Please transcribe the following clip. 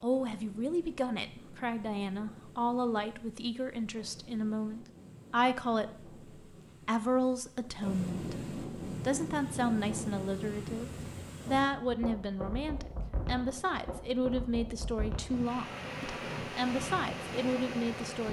"Oh, have you really begun it?" cried Diana, all alight with eager interest in a moment. "I call it Averil's Atonement. Doesn't that sound nice and alliterative?" "That wouldn't have been romantic. And besides, it would have made the story too long.